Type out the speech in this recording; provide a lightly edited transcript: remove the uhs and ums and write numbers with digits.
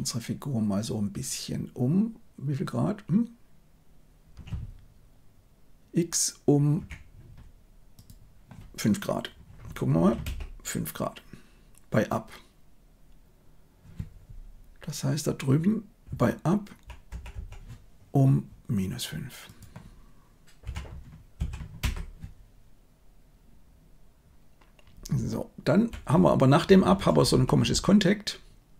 unsere Figur mal so ein bisschen um. Wie viel Grad? X um 5 Grad. Gucken wir mal. 5 Grad. Bei Up. Das heißt, da drüben bei Up um -5. So, dann haben wir aber nach dem Up so ein komisches Contact.